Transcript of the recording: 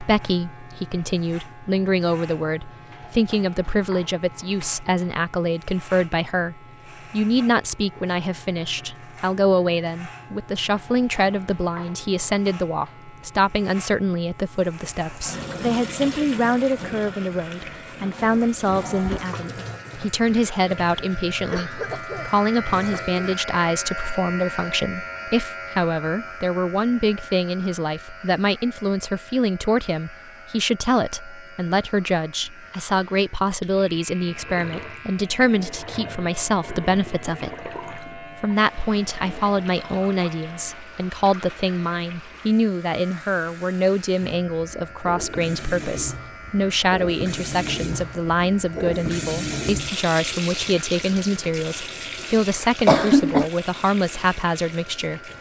Becky, he continued, lingering over the word, thinking of the privilege of its use as an accolade conferred by her. You need not speak when I have finished. I'll go away then. With the shuffling tread of the blind, he ascended the walk, stopping uncertainly at the foot of the steps. They had simply rounded a curve in the road and found themselves in the avenue. He turned his head about impatiently, calling upon his bandaged eyes to perform their function. If, however, there were one big thing in his life that might influence her feeling toward him, he should tell it, and let her judge. I saw great possibilities in the experiment, and determined to keep for myself the benefits of it. From that point, I followed my own ideas, and called the thing mine. He knew that in her were no dim angles of cross-grained purpose, no shadowy intersections of the lines of good and evil. The jars from which he had taken his materials filled a second crucible with a harmless haphazard mixture.